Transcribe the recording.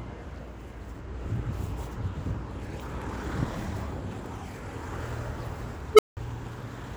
(no speech)